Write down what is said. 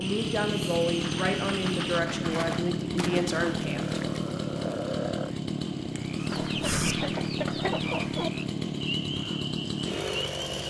Move down the gully, right on in the direction where I believe the Indians are encamped.